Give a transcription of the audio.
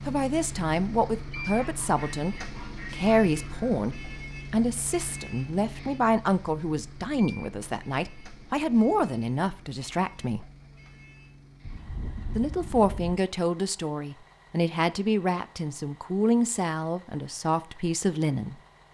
For by this time, what with Herbert Subaltern, Carey's pawn, and a cistern left me by an uncle who was dining with us that night, I had more than enough to distract me. The little forefinger told a story, and it had to be wrapped in some cooling salve and a soft piece of linen.